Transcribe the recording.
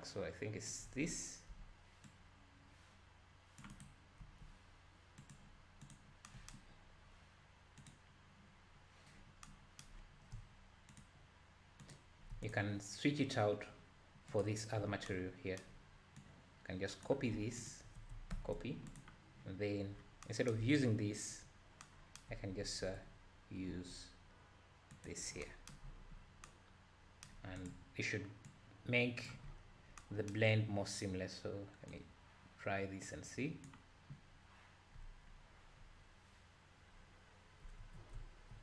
So I think it's this. You can switch it out for this other material here. You can just copy this, and then instead of using this, I can just use this here, and it should make the blend more seamless. So let me try this and see.